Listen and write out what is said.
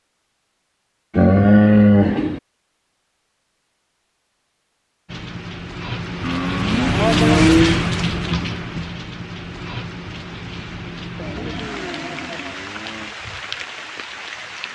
(no speech)